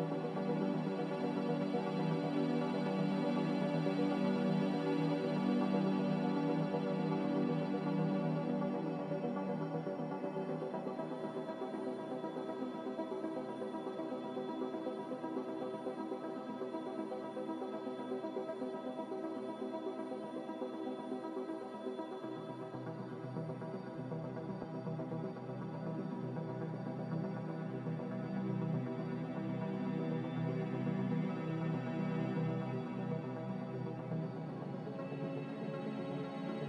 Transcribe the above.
(no speech)